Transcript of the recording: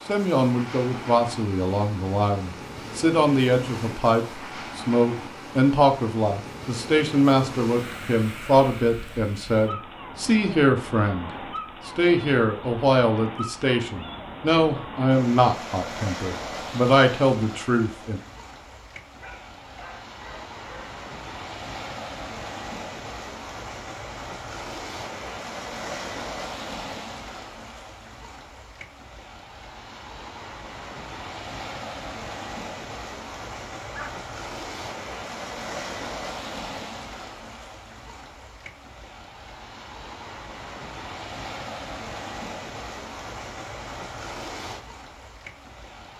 Semyon would go with Vasily along the line, sit on the edge of a pipe, smoke, and talk with Vlad. The station master looked at him, thought a bit, and said, "See here, friend. Stay here a while at the station. No, I am not hot-tempered, but I tell the truth."